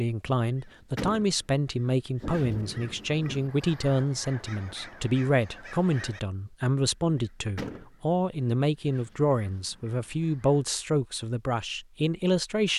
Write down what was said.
inclined, the time is spent in making poems and exchanging witty turn sentiments, to be read, commented on, and responded to, or in the making of drawings with a few bold strokes of the brush, in illustration